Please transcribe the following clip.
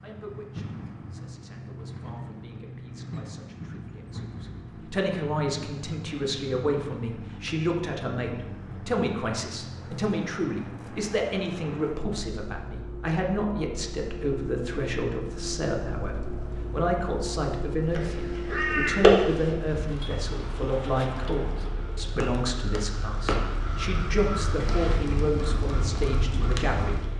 But which, Cersei Sandal was far from being appeased by such trivial excuses. Turning her eyes contemptuously away from me, she looked at her maid. Tell me, Chrysis, and tell me truly, is there anything repulsive about me? I had not yet stepped over the threshold of the cell, however, when I caught sight of Enothia, returned with an earthen vessel full of live coals. This belongs to this class. She jogs the hawking rose from the stage to the gallery,